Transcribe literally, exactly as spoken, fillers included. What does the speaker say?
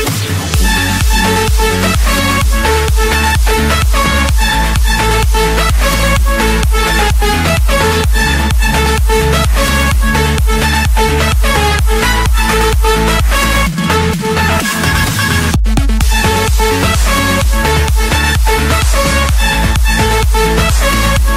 (no speech)